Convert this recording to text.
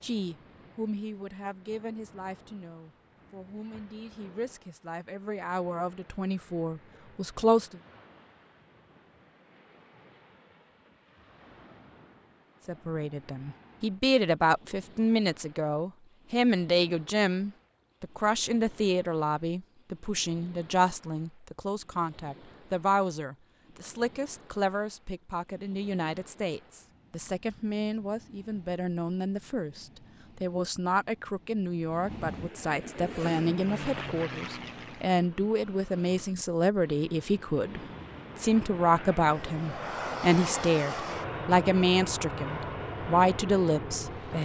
She, whom he would have given his life to know, for whom indeed he risked his life every hour of the 24, was close to him. Separated them. He beat it about 15 minutes ago. Him and Dago Jim. The crush in the theater lobby, the pushing, the jostling, the close contact, the Wowzer, the slickest, cleverest pickpocket in the United States. The second man was even better known than the first. There was not a crook in New York but would sidestep landing of headquarters, and do it with amazing celebrity if he could. It seemed to rock about him, and he stared, like a man stricken, white to the lips,